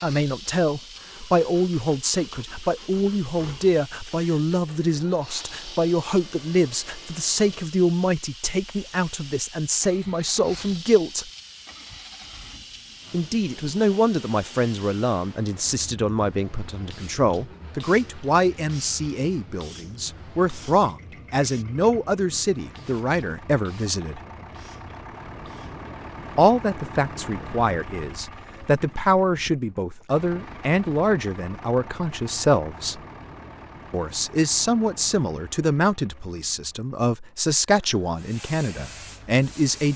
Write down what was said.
I may not tell. By all you hold sacred, by all you hold dear, by your love that is lost, by your hope that lives, for the sake of the Almighty, take me out of this and save my soul from guilt." Indeed, it was no wonder that my friends were alarmed and insisted on my being put under control. The great YMCA buildings were thronged, as in no other city the writer ever visited. All that the facts require is that the power should be both other and larger than our conscious selves. Force is somewhat similar to the mounted police system of Saskatchewan in Canada, and is a